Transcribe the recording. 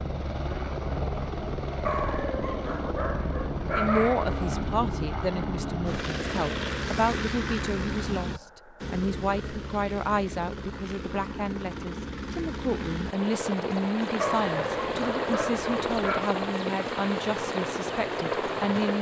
In more of his party than of Mr. Morford's help, about little Peter he was lost, and his wife who cried her eyes out because of the Black Hand letters, in the court room and listened in moody silence to the witnesses who told how he had unjustly suspected and nearly